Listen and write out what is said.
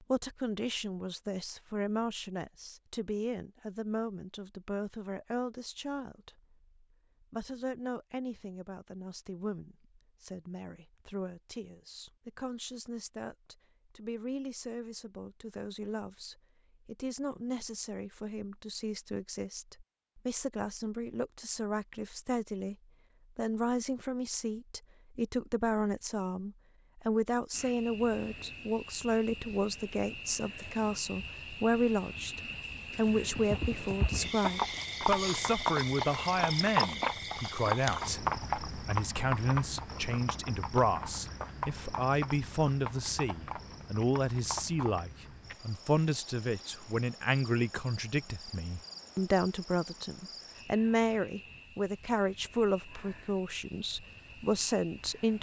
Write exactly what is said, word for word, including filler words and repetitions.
What a condition was this for a marchioness to be in at the moment of the birth of her eldest child! "But I don't know anything about the nasty woman," said Mary through her tears. The consciousness that, to be really serviceable to those he loves, it is not necessary for him to cease to exist. Mr. Glastonbury looked at Sir Ratcliffe steadily, then rising from his seat he took the baronet's arm, and without saying a word walked slowly towards the gates of the castle where he lodged, and which we have before described. "Fellow suffering with the higher men!" he cried out, and his countenance changed into brass. "If I be fond of the sea, and all that is sea-like, and fondest of it when it angrily contradicteth me," down to Brotherton, and Mary, with a carriage full of precautions, was sent into